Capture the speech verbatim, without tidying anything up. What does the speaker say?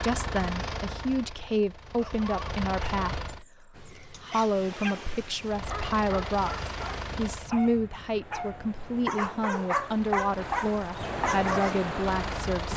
Just then a huge cave opened up in our path, hollowed from a picturesque pile of rocks whose smooth heights were completely hung with underwater flora, had rugged black surf